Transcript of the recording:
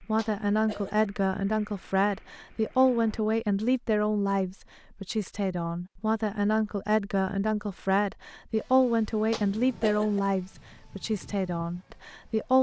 Mother and Uncle Edgar and Uncle Fred, they all went away and lived their own lives, but she stayed on. Mother and Uncle Edgar and Uncle Fred, they all went away and lived their own lives, but she stayed on. They all